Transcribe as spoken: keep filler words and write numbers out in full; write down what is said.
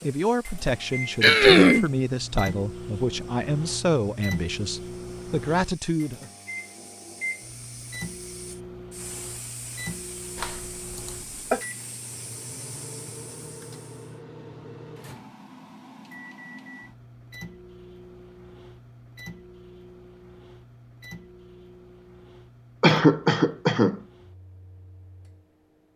If your protection should obtain for me this title, of which I am so ambitious, the gratitude...